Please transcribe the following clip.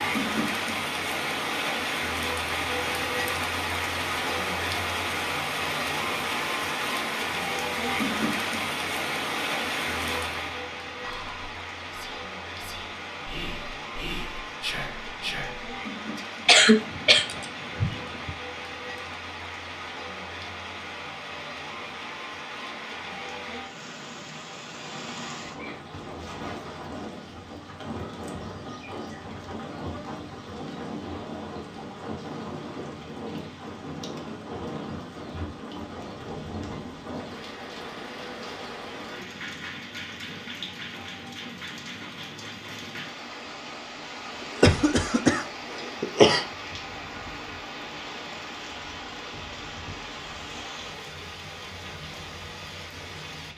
(no speech)